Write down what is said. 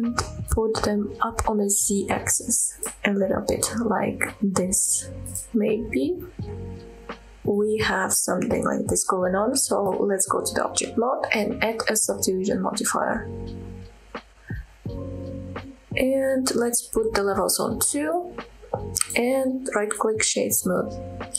put them up on the z-axis a little bit like this. Maybe we have something like this going on, so let's go to the object mode and add a subdivision modifier. And let's put the levels on 2 and right click shade smooth.